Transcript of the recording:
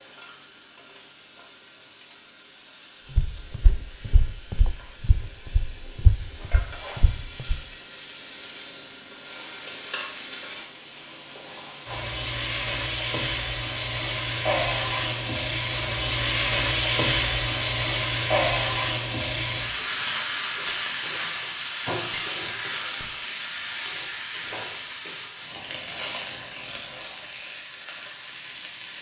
(no speech)